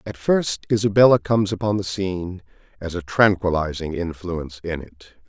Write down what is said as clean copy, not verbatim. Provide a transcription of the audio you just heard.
At first, Isabella comes upon the scene as a tranquilizing influence in it.